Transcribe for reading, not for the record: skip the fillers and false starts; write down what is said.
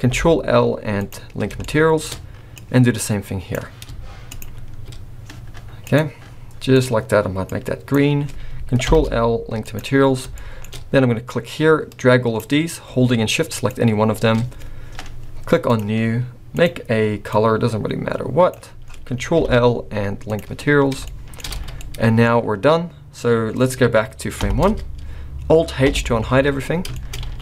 Control L and link materials, and do the same thing here. Okay, just like that. I might make that green. Control L, link to materials. Then I'm going to click here, drag all of these, holding in Shift, select any one of them. Click on New, make a color, doesn't really matter what. Control L and link materials. And now we're done. So let's go back to frame 1. Alt H to unhide everything.